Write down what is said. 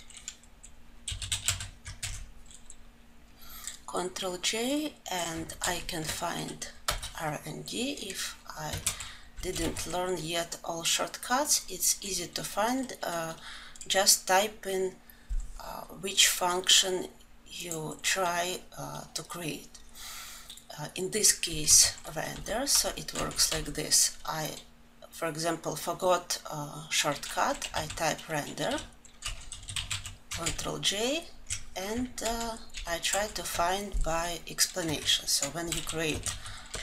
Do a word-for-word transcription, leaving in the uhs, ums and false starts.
Control J, and I can find R and D. If I didn't learn yet all shortcuts, it's easy to find. Uh, just type in uh, which function you try uh, to create. Uh, in this case, render, so it works like this. I, for example, forgot a shortcut. I type render, Control J, and uh, I try to find by explanation. So when you create